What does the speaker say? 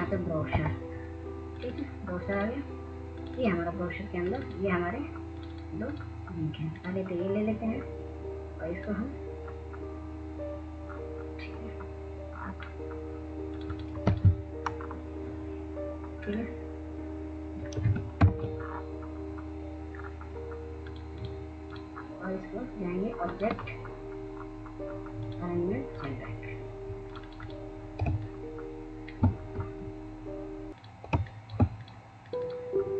यहाँ पे ब्रोशर, ठीक है, ब्रोशर आ गया। ये हमारा ब्रोशर के अंदर ये हमारे 2 लिंक हैं। पहले तो ये ले लेते हैं और इसको हम, ठीक है, और इसको जाएंगे ऑब्जेक्ट अरेंजमेंट सेंटर।